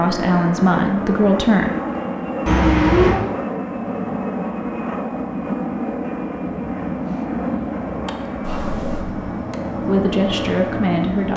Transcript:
crossed Alan's mind. The girl turned. With a gesture of command to her daughter,